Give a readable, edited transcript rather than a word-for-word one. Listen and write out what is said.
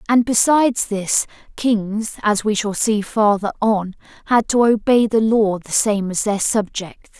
And besides this, kings, as we shall see farther on, had to obey the law the same as their subjects.